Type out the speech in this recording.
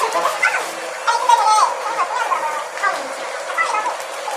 (no speech)